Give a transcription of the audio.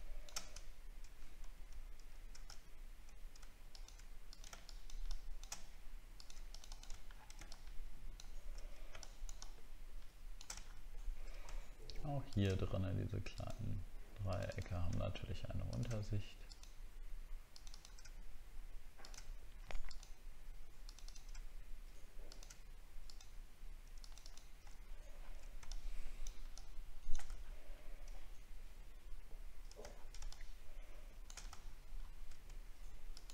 Auch hier drin, diese kleinen Dreiecke haben natürlich eine Untersicht.